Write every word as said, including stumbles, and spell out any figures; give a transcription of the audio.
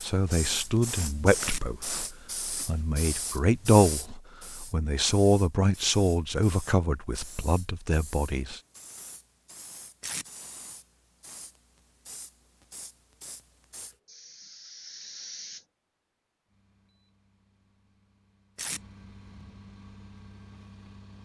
So they stood and wept both, and made great dole when they saw the bright swords overcovered with blood of their bodies.